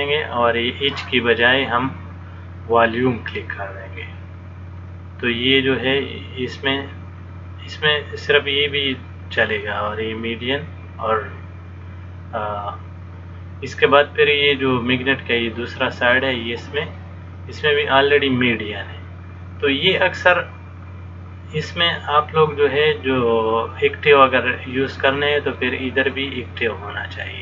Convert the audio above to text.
देंगे और ये एच की बजाय हम वॉल्यूम क्लिक कर देंगे। तो ये जो है इसमें सिर्फ ये भी चलेगा और ये मीडियन और इसके बाद फिर ये जो मैग्नेट का ये दूसरा साइड है ये इसमें भी ऑलरेडी मीडियन है। तो ये अक्सर इसमें आप लोग जो है जो एक्टिव अगर यूज़ करने हैं तो फिर इधर भी एक्टिव होना चाहिए।